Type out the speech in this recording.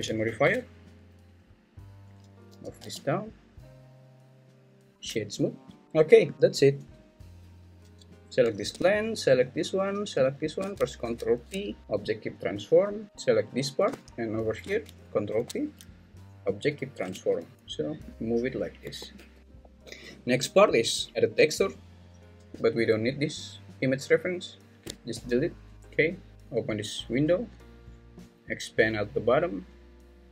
modifier, move this down, shade smooth. Okay, that's it. Select this plane, select this one, press Ctrl P, object keep transform, select this part, and over here, Ctrl P, object keep transform. So move it like this. Next part is edit texture, but we don't need this image reference, just delete. Okay, open this window, expand at the bottom,